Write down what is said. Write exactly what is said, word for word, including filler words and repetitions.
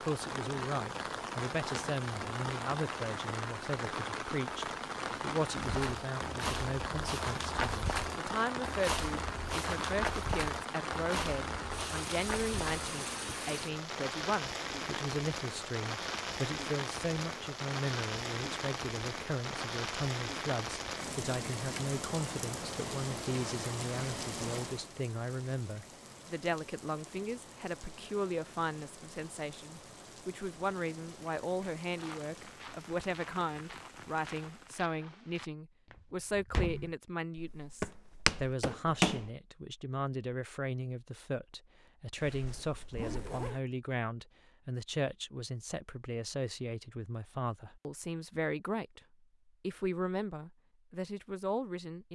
course it was all right, and a better sermon than any other clergyman whatever could have preached, but what it was all about was of no consequence to him. The time referred to is her first appearance at Roe Head on January nineteenth, eighteen thirty-one. It was a little stream, but it fills so much of my memory with its regular recurrence of autumnal floods that I can have no confidence that one of these is in reality the oldest thing I remember. The delicate long fingers had a peculiar fineness of sensation, which was one reason why all her handiwork, of whatever kind, writing, sewing, knitting, was so clear in its minuteness. There was a hush in it which demanded a refraining of the foot, a treading softly as upon holy ground, and the church was inseparably associated with my father. It all seems very great, if we remember that it was all written in